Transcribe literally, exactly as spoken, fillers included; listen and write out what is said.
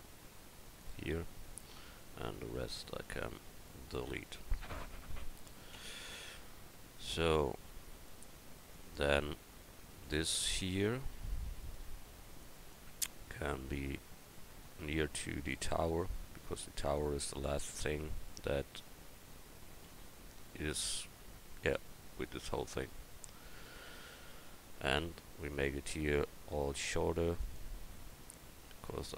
here, and the rest I can delete. So then this here can be near to the tower, because the tower is the last thing that is yeah with this whole thing. And we make it here all shorter, because